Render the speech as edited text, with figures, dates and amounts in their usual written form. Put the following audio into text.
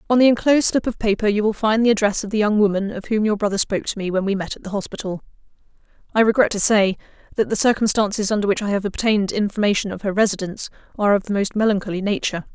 On the enclosed slip of paper you will find the address of the young woman of whom your brother spoke to me when we met at the hospital. I regret to say that the circumstances under which I have obtained information of her residence are of the most melancholy nature.